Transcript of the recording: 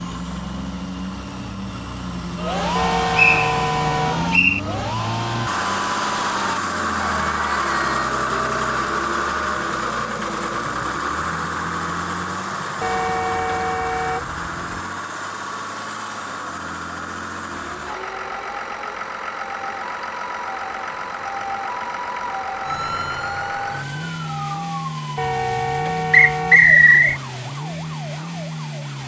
(no speech)